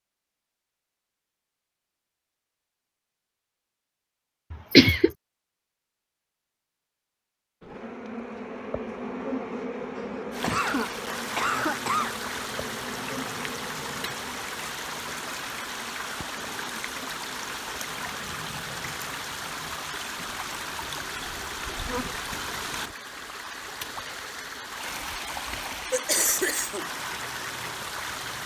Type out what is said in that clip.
(no speech)